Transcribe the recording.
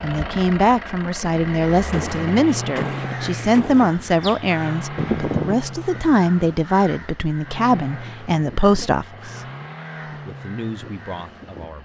When they came back from reciting their lessons to the minister, she sent them on several errands, but the rest of the time they divided between the cabin and the post office. With the news we brought of our